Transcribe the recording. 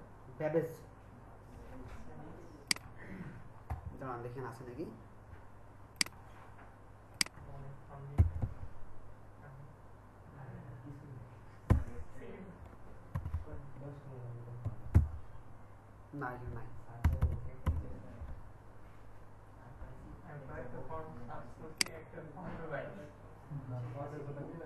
Babbage দাঁড়ান দেখেন আছে নাকি না নাই